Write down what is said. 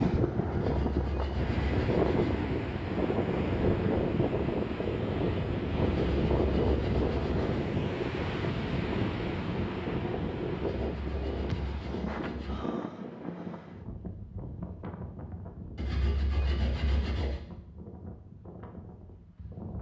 (no speech)